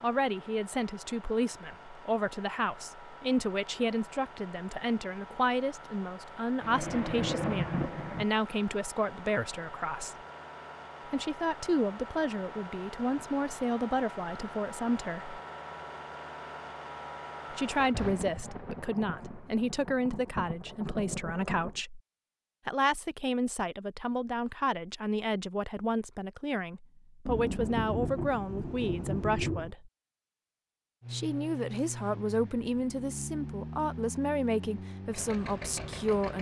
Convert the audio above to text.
Already he had sent his 2 policemen over to the house, into which he had instructed them to enter in the quietest and most unostentatious manner, and now came to escort the barrister across. And she thought too of the pleasure it would be to once more sail the Butterfly to Fort Sumter. She tried to resist, but could not, and he took her into the cottage and placed her on a couch. At last they came in sight of a tumbled-down cottage on the edge of what had once been a clearing, but which was now overgrown with weeds and brushwood. She knew that his heart was open even to the simple, artless merrymaking of some obscure and